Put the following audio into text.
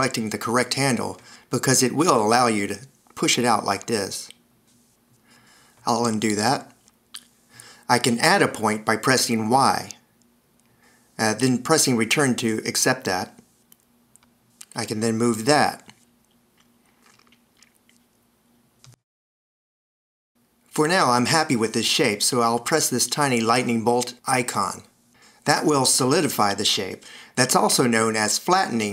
selecting the correct handle, because it will allow you to push it out like this. I'll undo that. I can add a point by pressing Y, then pressing return to accept that. I can then move that. For now, I'm happy with this shape, so I'll press this tiny lightning bolt icon. That will solidify the shape. That's also known as flattening